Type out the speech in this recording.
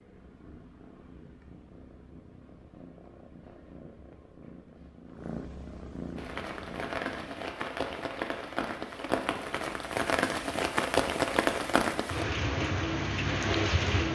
(no speech)